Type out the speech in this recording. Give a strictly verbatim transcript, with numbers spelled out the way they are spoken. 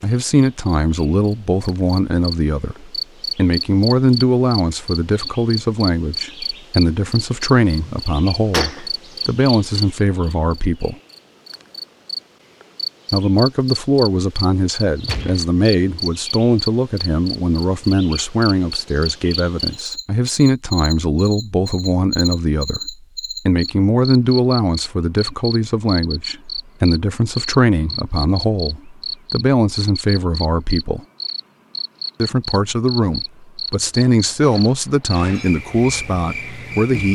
I have seen at times a little both of one and of the other, in making more than due allowance for the difficulties of language and the difference of training. Upon the whole, the balance is in favor of our people. Now the mark of the floor was upon his head, as the maid, who had stolen to look at him when the rough men were swearing upstairs, gave evidence. I have seen at times a little both of one and of the other, in making more than due allowance for the difficulties of language and the difference of training. Upon the whole, the balance is in favor of our people. Different parts of the room, but standing still most of the time in the cool spot where the heat